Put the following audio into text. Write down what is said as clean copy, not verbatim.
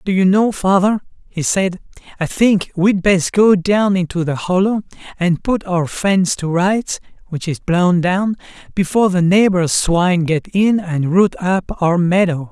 "Do you know, father," he said, "I think we'd best go down into the hollow and put our fence to rights, which is blown down, before the neighbor's swine get in and root up our meadow."